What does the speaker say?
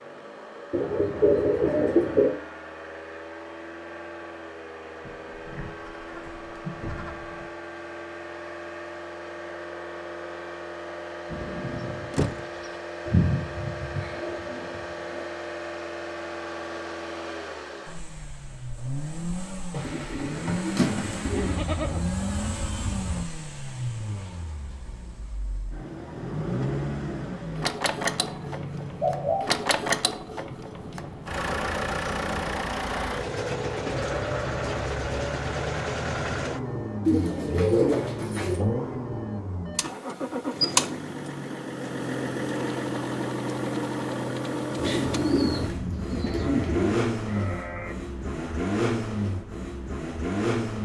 (no speech)